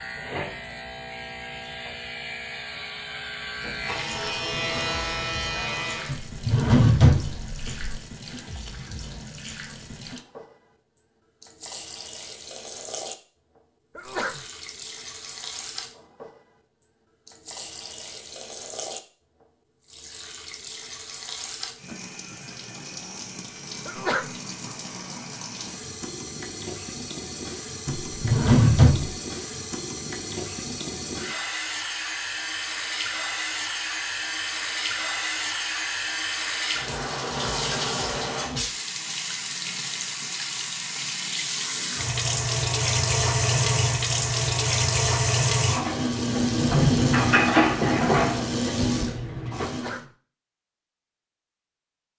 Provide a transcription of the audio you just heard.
(no speech)